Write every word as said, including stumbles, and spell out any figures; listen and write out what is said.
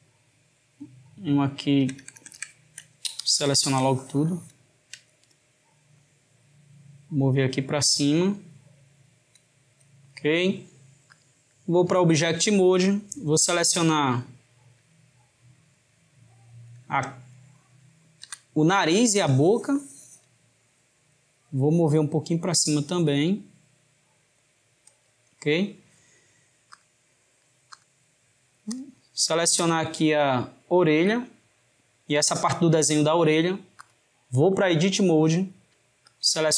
Um aqui, selecionar logo tudo. Mover aqui para cima. Ok. Vou para Object Mode. Vou selecionar a, o nariz e a boca. Vou mover um pouquinho para cima também. Ok. Selecionar aqui a orelha e essa parte do desenho da orelha. Vou para Edit Mode, selecionar